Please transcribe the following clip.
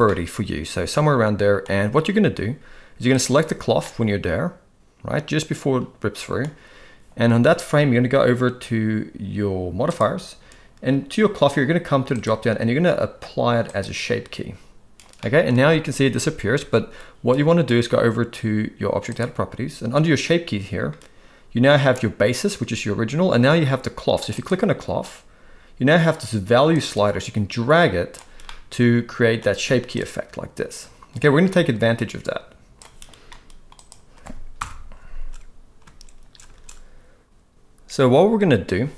30 for you. So somewhere around there. And what you're going to do is you're going to select the cloth when you're there, right? Just before it rips through. And on that frame, you're going to go over to your modifiers. And to your cloth, you're going to come to the drop down and you're going to apply it as a shape key. Okay, and now you can see it disappears, but what you want to do is go over to your object data properties, and under your shape key here, you now have your basis, which is your original, and now you have the cloth. So if you click on a cloth, you now have this value slider, so you can drag it to create that shape key effect like this. Okay, we're going to take advantage of that. So what we're going to do